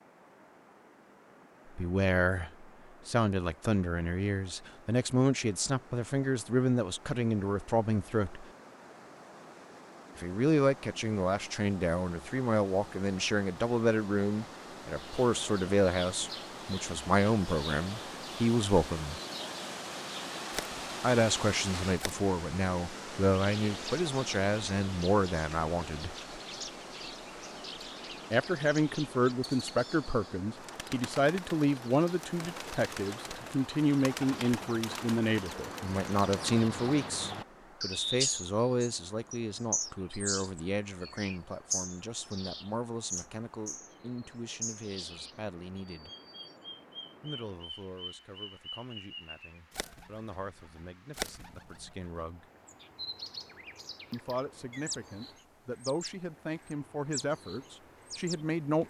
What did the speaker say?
Beware. Sounded like thunder in her ears. The next moment she had snapped with her fingers the ribbon that was cutting into her throbbing throat. If you really like catching the last train down, a 3-mile walk, and then sharing a double-bedded room at a poor sort of alehouse, which was my own program, he was welcome. I'd asked questions the night before, but now, well, I knew quite as much as, and more than, I wanted. After having conferred with Inspector Perkins, he decided to leave one of the 2 detectives to continue making inquiries in the neighborhood. You might not have seen him for weeks, but his face was always as likely as not to appear over the edge of a crane platform just when that marvelous mechanical intuition of his was badly needed. The middle of the floor was covered with a common jute matting, but on the hearth was a magnificent leopard skin rug. He thought it significant that though she had thanked him for his efforts, she had made no